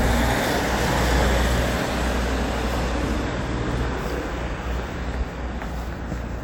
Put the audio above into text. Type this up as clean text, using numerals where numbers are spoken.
(no speech)